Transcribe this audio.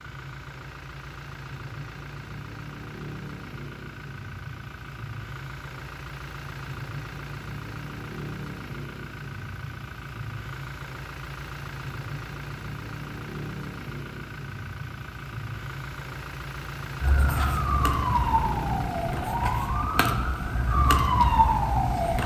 (no speech)